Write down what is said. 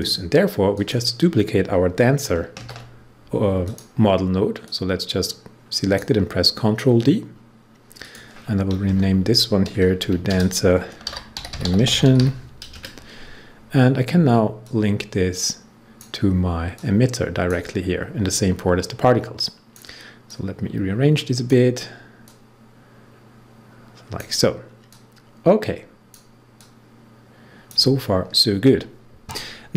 And therefore, we just duplicate our dancer model node. So let's just select it and press Ctrl D. And I will rename this one here to dancer emission. And I can now link this to my emitter directly here in the same port as the particles. So let me rearrange this a bit, like so. Okay. So far, so good.